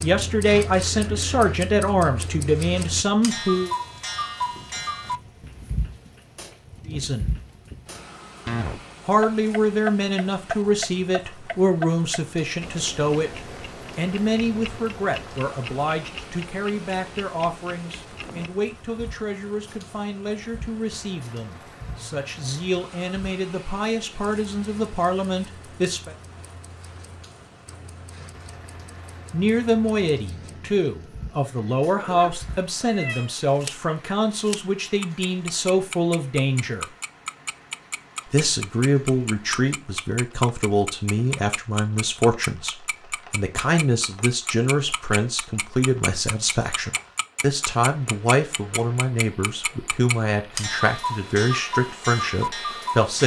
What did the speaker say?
Yesterday I sent a sergeant at arms to demand some reason. Hardly were there men enough to receive it, or room sufficient to stow it, and many with regret were obliged to carry back their offerings, and wait till the treasurers could find leisure to receive them. Such zeal animated the pious partisans of the Parliament, especially near the moiety, too, of the lower house absented themselves from councils which they deemed so full of danger. This agreeable retreat was very comfortable to me after my misfortunes, and the kindness of this generous prince completed my satisfaction. This time the wife of one of my neighbors, with whom I had contracted a very strict friendship, fell sick.